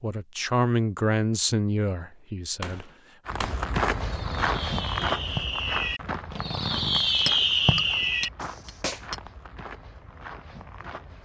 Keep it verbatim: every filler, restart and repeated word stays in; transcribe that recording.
"What a charming grand seigneur," he said.